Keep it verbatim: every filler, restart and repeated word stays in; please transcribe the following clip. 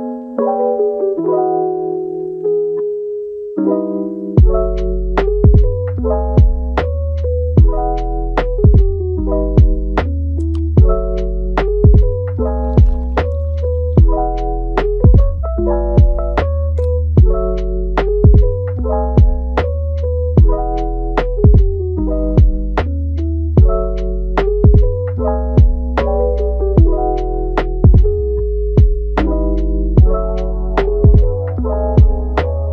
(no speech)